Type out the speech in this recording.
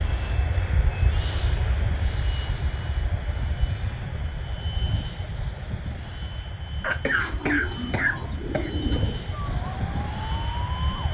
(no speech)